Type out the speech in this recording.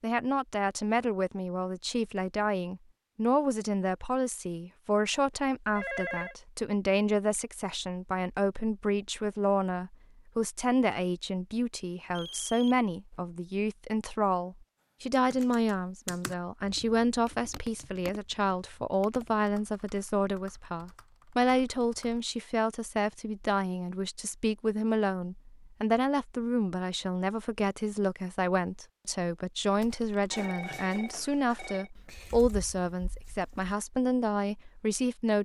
They had not dared to meddle with me while the chief lay dying, nor was it in their policy, for a short time after that, to endanger their succession by an open breach with Lorna, whose tender age and beauty held so many of the youth in thrall. She died in my arms, mademoiselle, and she went off as peacefully as a child, for all the violence of her disorder was past. My lady told him she felt herself to be dying and wished to speak with him alone, and then I left the room, but I shall never forget his look as I went. But joined his regiment, and, soon after, all the servants, except my husband and I, received notice